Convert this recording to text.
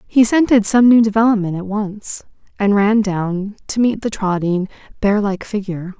He scented some new development at once, and ran down to meet the trotting, bear-like figure.